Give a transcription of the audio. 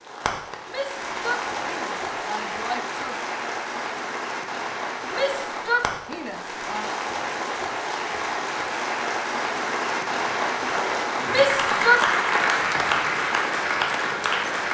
(no speech)